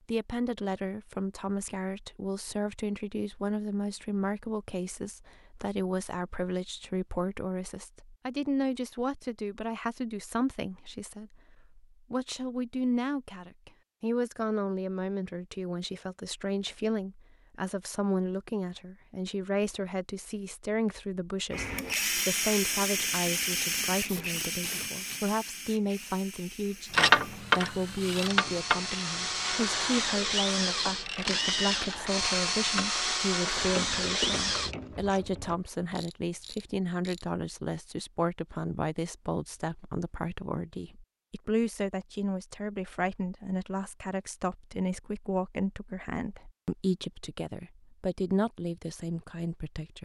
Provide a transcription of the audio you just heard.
The appended letter from Thomas Garrett will serve to introduce one of the most remarkable cases that it was our privilege to report or assist. "I didn't know just what to do, but I had to do something," she said. "What shall we do now, Kadok?" He was gone only a moment or two when she felt a strange feeling, as of someone looking at her, and she raised her head to see, staring through the bushes, the same savage eyes which had frightened her the day before. Perhaps Dee may find some fugitive that will be willing to accompany her. His chief hope lay in the fact that if the Black had sold her a vision, he would fear to return. Elijah Thompson had at least $1,500 less to sport upon by this bold step on the part of Dee. It blew so that Jin was terribly frightened, and at last Kadok stopped in his quick walk and took her hand. From Egypt together, but did not leave the same kind protector.